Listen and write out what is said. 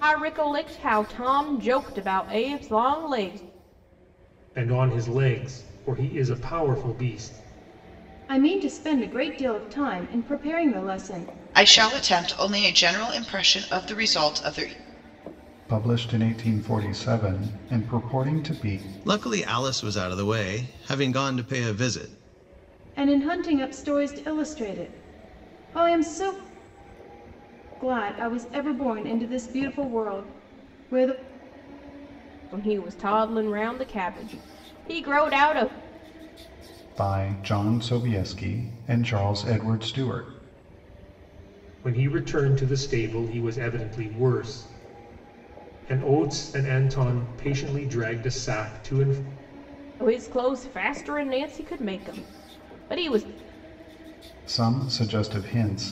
I recollect how Tom joked about Abe's long legs. And on his legs, for he is a powerful beast. I mean to spend a great deal of time in preparing the lesson. I shall attempt only a general impression of the result of their... Published in 1847 and purporting to be... Luckily Alice was out of the way, having gone to pay a visit. And in hunting up stories to illustrate it. Oh, I am so glad I was ever born into this beautiful world, where the... When he was toddling round the cabbage, he growed out of... By John Sobieski and Charles Edward Stewart. When he returned to the stable, he was evidently worse. And Oates and Anton patiently dragged a sack to and fro. His clothes faster than Nancy could make them, but he was... Some suggestive hints